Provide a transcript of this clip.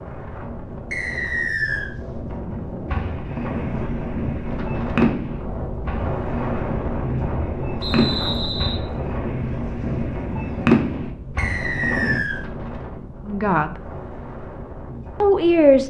God. No ears.